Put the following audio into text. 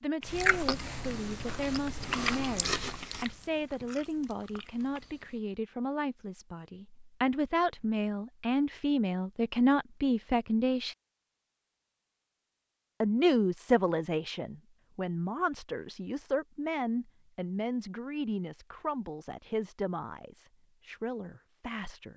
The materialists believe that there must be marriage, and say that a living body cannot be created from a lifeless body, and without male and female there cannot be fecundation. A new civilization, when monsters usurp men, and men's greediness crumbles at his demise. Shriller, faster,